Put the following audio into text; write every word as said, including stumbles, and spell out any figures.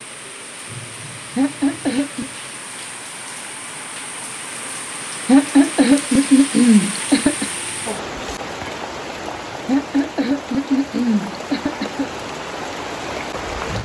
(no speech)